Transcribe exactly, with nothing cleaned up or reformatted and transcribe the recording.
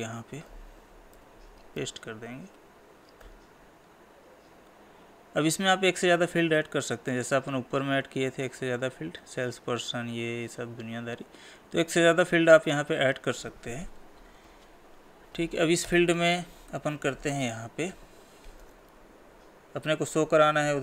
यहाँ पे पेस्ट कर देंगे। अब इसमें आप एक से ज़्यादा फील्ड ऐड कर सकते हैं, जैसे अपन ऊपर में ऐड किए थे एक से ज़्यादा फील्ड, सेल्स पर्सन ये सब दुनियादारी, तो एक से ज़्यादा फील्ड आप यहाँ पे ऐड कर सकते हैं। ठीक, अब इस फील्ड में अपन करते हैं यहाँ पे अपने को शो कराना है